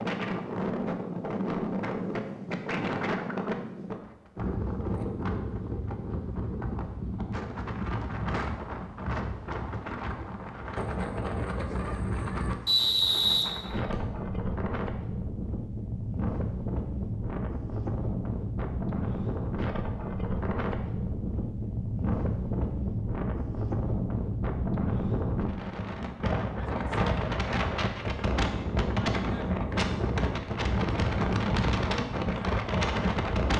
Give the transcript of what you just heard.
(no speech)